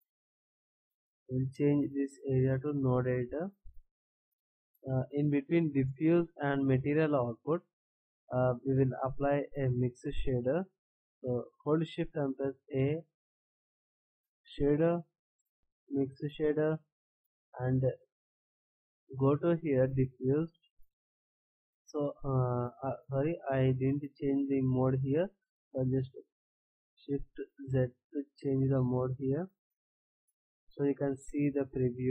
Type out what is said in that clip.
We'll change this area to node editor. In between diffuse and material output, we will apply a mixer shader. So hold shift and press A, shader, mixer shader, and go to here, diffused. So sorry, I didn't change the mode here, so just shift Z to change the mode here, so you can see the preview.